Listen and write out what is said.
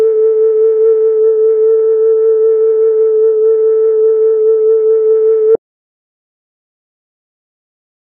(no speech)